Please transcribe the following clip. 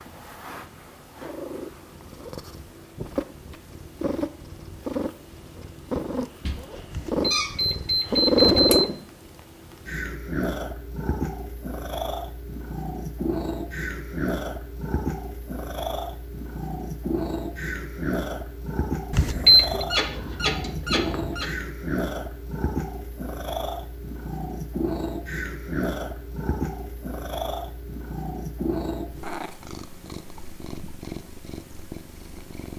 (no speech)